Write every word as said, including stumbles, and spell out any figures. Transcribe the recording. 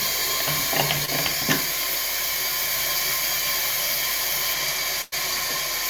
(no speech)